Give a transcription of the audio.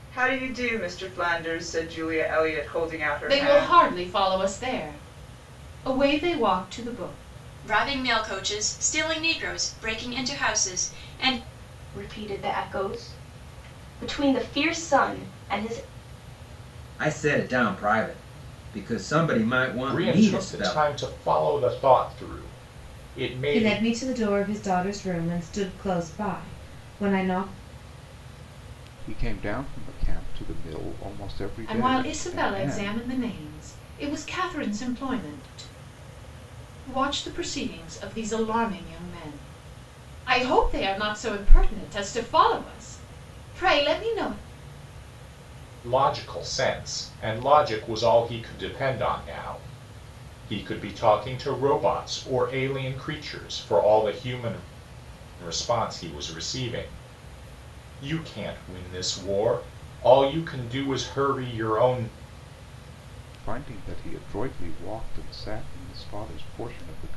How do you do, Mr. Flanders, said Julia Elliott, holding out her hand. They will hardly follow us there. Away they walked to the book. Robbing mail coaches, stealing Negroes, breaking into houses, and... repeated the echoes. Between the fierce sun and his... I set it down private, because somebody might want me to spell. The time to follow the thought through. It made... He led me to the door of his daughter's room and stood close by. When I knocked... He came down from the camp to the mill almost every day. And while Isabella examined the names, it was Catherine's employment to watch the proceedings of these alarming young men. I hope they are not so impertinent as to follow us. Pray let me know. Logical sense, and logic was all he could depend on now. He could be talking to robots or alien creatures for all the human response he was receiving. You can't win this war. All you can do is hurry your own... Finding that he adroitly walked and sat in his father's portion of the